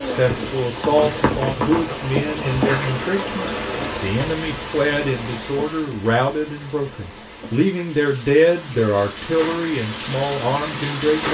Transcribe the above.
Successful assault on both men and their infantry. The enemy fled in disorder, routed and broken, leaving their dead, their artillery, and small arms in great